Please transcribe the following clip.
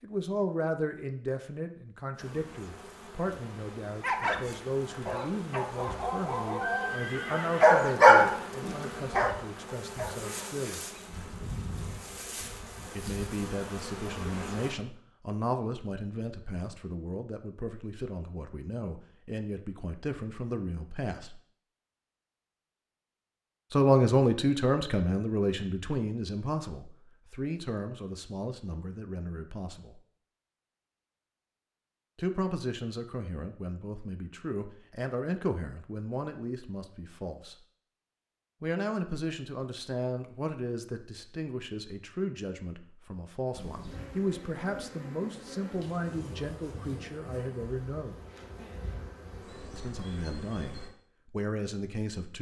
It was all rather indefinite and contradictory, partly, no doubt, because those who believe in it most firmly are the unalphabetic and unaccustomed to express themselves clearly. It may be that with sufficient imagination, a novelist might invent a past for the world that would perfectly fit onto what we know, and yet be quite different from the real past. So long as only 2 terms come in, the relation between is impossible. 3 terms are the smallest number that render it possible. 2 propositions are coherent when both may be true, and are incoherent when one at least must be false. We are now in a position to understand what it is that distinguishes a true judgment from a false one. He was perhaps the most simple-minded, gentle creature I have ever known. Sense of a man dying, whereas in the case of